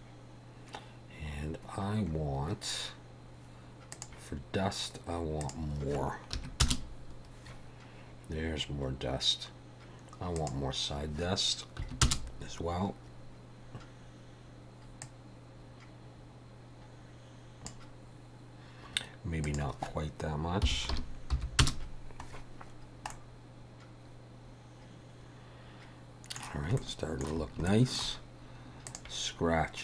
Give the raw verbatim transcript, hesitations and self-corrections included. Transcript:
And I want, for dust, I want more. There's more dust. I want more side dust as well. Maybe not quite that much. All right, starting to look nice. Scratch